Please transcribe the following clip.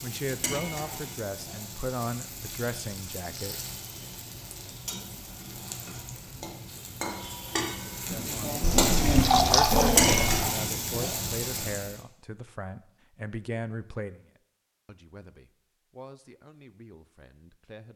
When she had thrown off her dress and put on a dressing jacket, another short plait of hair to the front and began replaiting it. Algie Weatherby was the only real friend Claire had